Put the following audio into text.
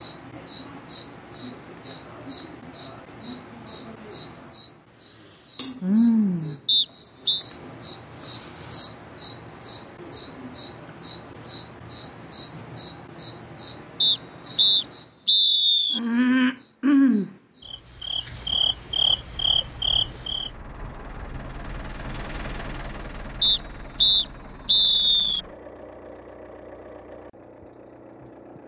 (no speech)